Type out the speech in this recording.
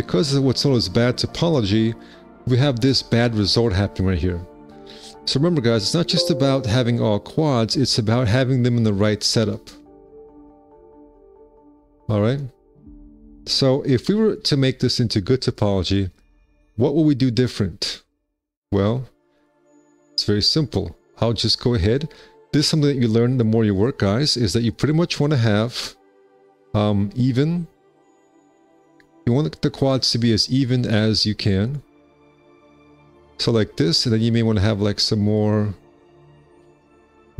Because of what's known as bad topology, we have this bad result happening right here. So remember guys, it's not just about having all quads, it's about having them in the right setup. Alright? So if we were to make this into good topology, what will we do different? Well, it's very simple. I'll just go ahead. This is something that you learn the more you work, guys, is that you pretty much want to have even. You want the quads to be as even as you can. So like this, and then you may want to have like some more